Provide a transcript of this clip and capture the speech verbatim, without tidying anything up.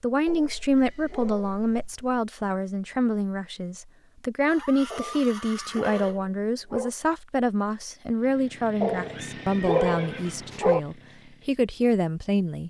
The winding streamlet rippled along amidst wildflowers and trembling rushes. The ground beneath the feet of these two idle wanderers was a soft bed of moss and rarely trodden grass. Rumbled down the east trail. He could hear them plainly.